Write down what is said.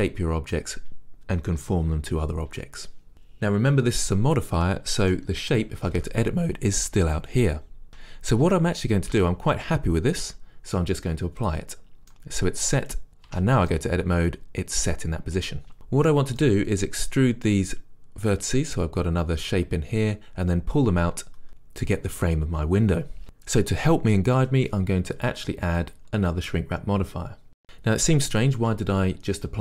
shape your objects and conform them to other objects. Now remember, this is a modifier, so the shape, if I go to edit mode, is still out here. So what I'm actually going to do, I'm quite happy with this, so I'm just going to apply it. So it's set, and now I go to edit mode, it's set in that position. What I want to do is extrude these vertices, so I've got another shape in here, and then pull them out to get the frame of my window. So to help me and guide me, I'm going to actually add another shrink wrap modifier. Now it seems strange, why did I just apply